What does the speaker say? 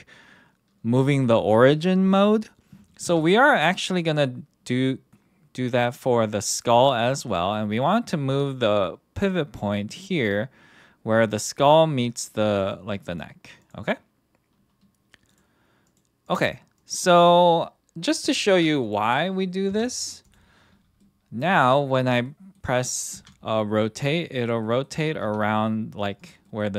moving the origin mode. So we are actually gonna do that for the skull as well, and we want to move the pivot point here where the skull meets the neck. Okay, so just to show you why we do this, now when I press rotate, it'll rotate around like where the